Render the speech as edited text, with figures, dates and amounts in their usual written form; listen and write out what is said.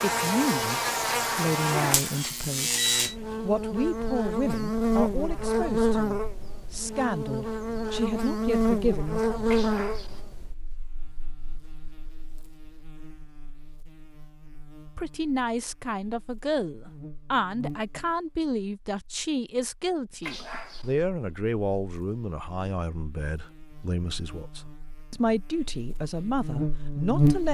It's you, Lady Mary interposed. What we poor women are all exposed to. Scandal. She had not yet forgiven. Pretty nice kind of a girl, and I can't believe that she is guilty. There, in a grey walled room and a high iron bed, lay Mrs. Watson. It's my duty as a mother not to let